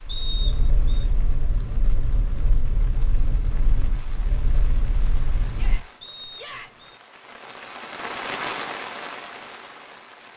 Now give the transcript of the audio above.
Yes! Yes!